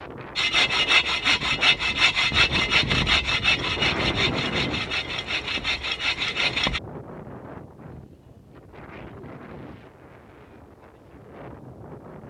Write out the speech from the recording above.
(no speech)